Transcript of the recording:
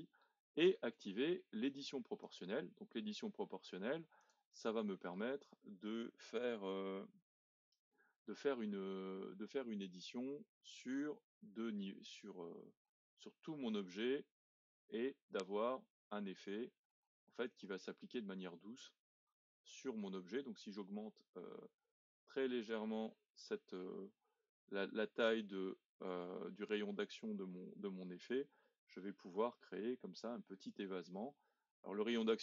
et activer l'édition proportionnelle. Donc l'édition proportionnelle, ça va me permettre de faire une édition sur tout mon objet et d'avoir un effet en fait qui va s'appliquer de manière douce sur mon objet. Donc si j'augmente très légèrement la taille du rayon d'action de mon effet, je vais pouvoir créer comme ça un petit évasement. Alors le rayon d'action